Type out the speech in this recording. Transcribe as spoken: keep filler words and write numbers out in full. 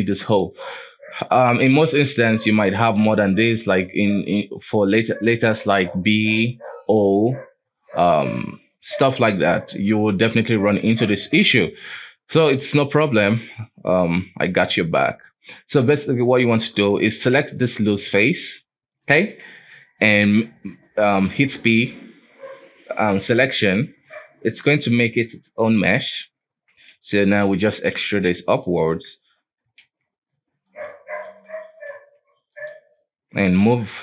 this whole. Um, in most instances, you might have more than this, like in, in for later letters like B, O, um, stuff like that. You will definitely run into this issue. So it's no problem. Um, I got your back. So basically what you want to do is select this loose face, okay? And um, hit P, um, selection. It's going to make it its own mesh. So now we just extrude this upwards and move